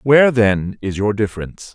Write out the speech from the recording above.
Where then is your difference?